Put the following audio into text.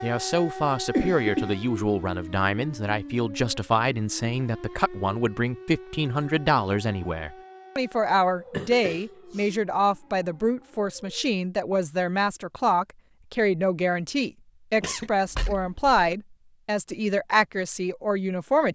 They are so far superior to the usual run of diamonds that I feel justified in saying that the cut one would bring $1,500 anywhere. 24-hour day, measured off by the brute force machine that was their master clock, carried no guarantee, expressed or implied, as to either accuracy or uniformity.